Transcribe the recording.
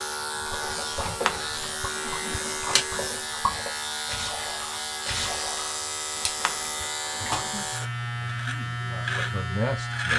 Nest.